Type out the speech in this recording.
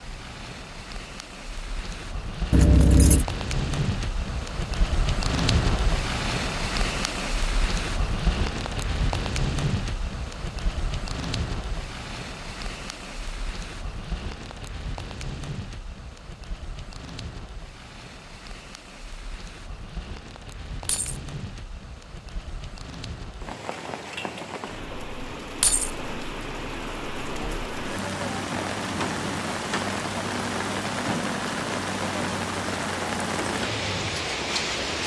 (no speech)